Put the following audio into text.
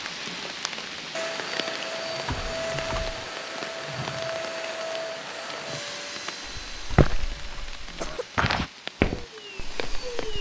(no speech)